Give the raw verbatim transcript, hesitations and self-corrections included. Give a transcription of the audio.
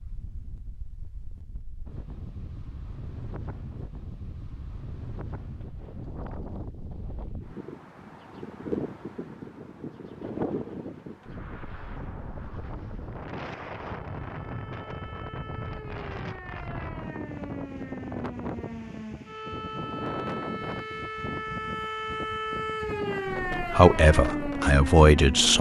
However, I avoided